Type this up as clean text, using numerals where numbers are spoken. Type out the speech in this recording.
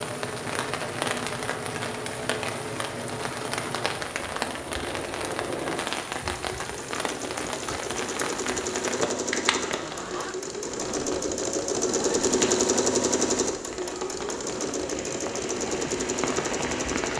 (no speech)